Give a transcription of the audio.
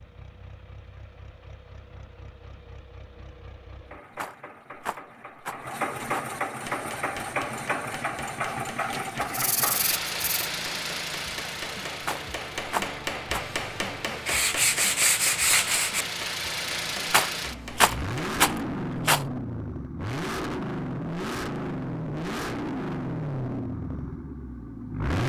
(no speech)